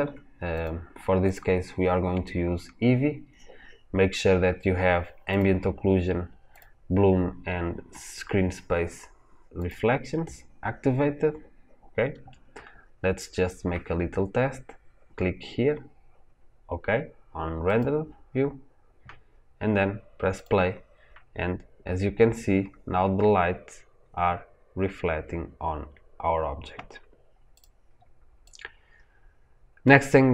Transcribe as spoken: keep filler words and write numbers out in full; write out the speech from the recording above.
Um, for this case we are going to use Eevee. Make sure that you have ambient occlusion, bloom and screen space reflections activated. Okay, let's just make a little test. Click here, okay, on render view, and then press play, and as you can see now the lights are reflecting on our object. Next thing